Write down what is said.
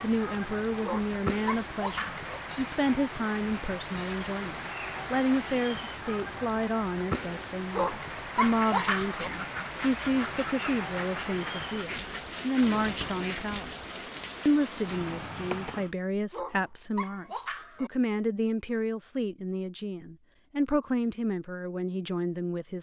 The new emperor was a mere man of pleasure, and spent his time in personal enjoyment, letting affairs of state slide on as best they might. A mob joined him. He seized the Cathedral of St. Sophia, and then marched on the palace. Enlisted in their scheme Tiberius Apsimarus, who commanded the imperial fleet in the Aegean, and proclaimed him emperor when he joined them with his